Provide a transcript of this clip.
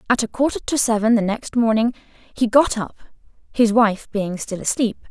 At 6:45 the next morning, he got up, his wife being still asleep,